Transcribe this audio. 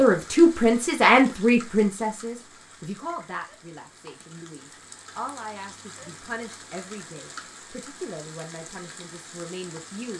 of 2 princes and 3 princesses. If you call that relaxation, Louise, all I ask is to be punished every day, particularly when my punishment is to remain with you